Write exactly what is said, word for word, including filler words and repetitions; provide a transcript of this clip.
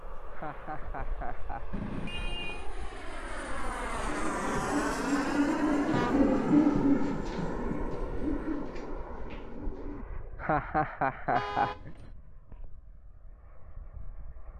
(no speech)